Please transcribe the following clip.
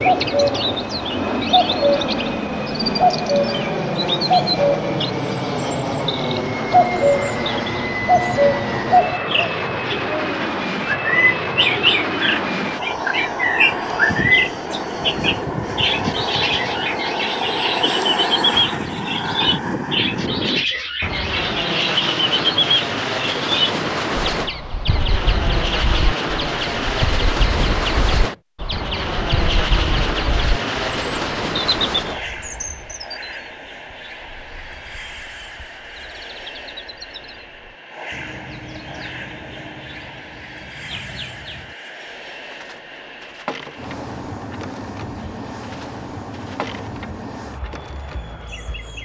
(no speech)